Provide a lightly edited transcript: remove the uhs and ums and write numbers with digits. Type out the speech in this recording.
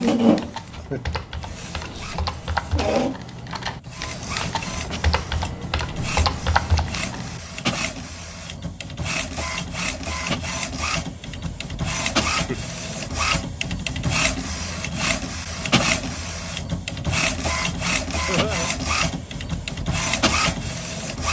(no speech)